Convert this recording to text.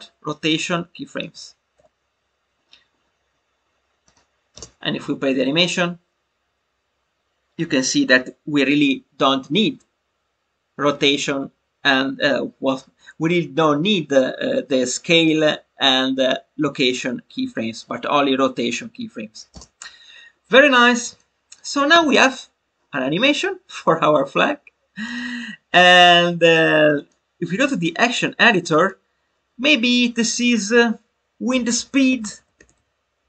rotation keyframes. And if we play the animation, you can see that we really don't need rotation and we really don't need the scale and location keyframes, but only rotation keyframes. Very nice. So now we have an animation for our flag. And if we go to the action editor, maybe this is wind speed